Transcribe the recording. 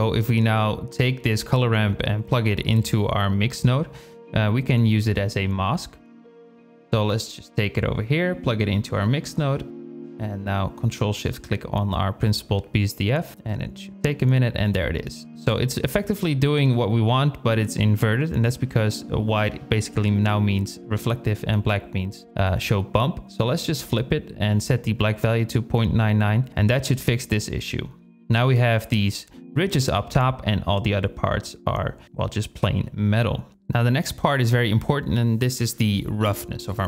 So if we now take this color ramp and plug it into our mix node, we can use it as a mask. So let's just take it over here, plug it into our mix node, and now Control-Shift click on our principled BSDF, and it should take a minute, and there it is. So it's effectively doing what we want, but it's inverted, and that's because white basically now means reflective and black means show bump. So let's just flip it and set the black value to 0.99, and that should fix this issue. Now we have these ridges up top, and all the other parts are, well, just plain metal. Now the next part is very important, and this is the roughness of our